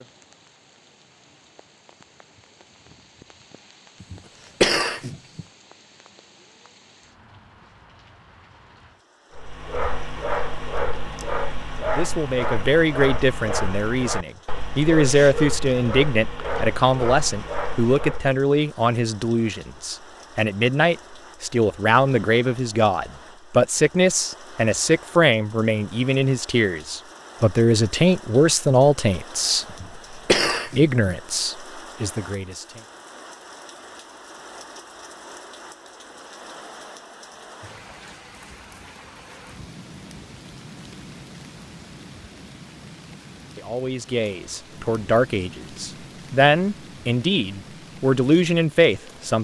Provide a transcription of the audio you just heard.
This will make a very great difference in their reasoning. Neither is Zarathustra indignant at a convalescent who looketh tenderly on his delusions, and at midnight stealeth round the grave of his god. But sickness and a sick frame remain even in his tears. But there is a taint worse than all taints. Ignorance is the greatest taint. They always gaze toward dark ages. Then, indeed, were delusion and faith something